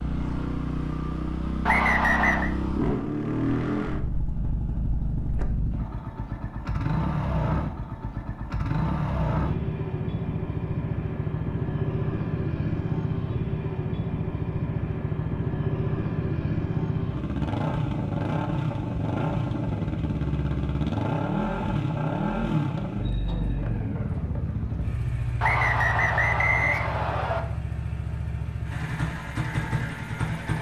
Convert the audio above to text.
(no speech)